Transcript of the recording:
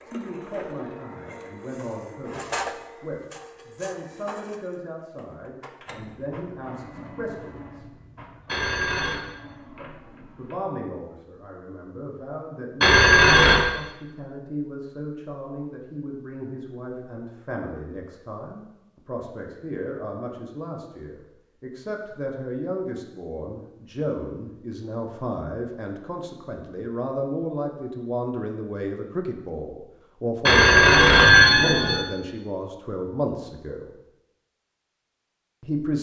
Keeping caught my eye and went on further. Well, then somebody goes outside and then asks questions. The bombing officer, I remember, vowed that hospitality was so charming that he would bring his wife and family next time. Prospects here are much as last year, except that her youngest born, Joan, is now 5 and consequently rather more likely to wander in the way of a cricket ball, or fall longer than she was 12 months ago. He